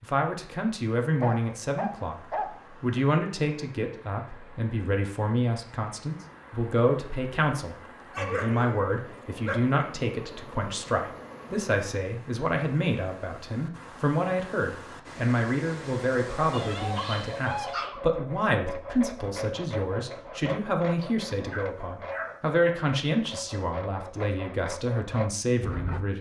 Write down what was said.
If I were to come to you every morning at 7 o'clock, would you undertake to get up and be ready for me? Asked Constance. We'll go to pay counsel. I give you my word, if you do not take it to quench strife. This, I say, is what I had made out about him from what I had heard, and my reader will very probably be inclined to ask, but why, with principles such as yours, should you have only hearsay to go upon? How very conscientious you are, laughed Lady Augusta, her tone savoring of ridicule.